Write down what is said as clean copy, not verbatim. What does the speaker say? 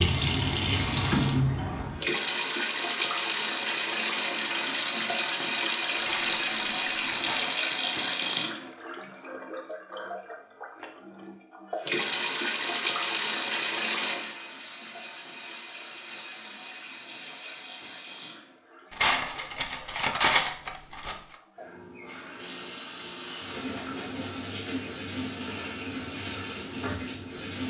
(no speech)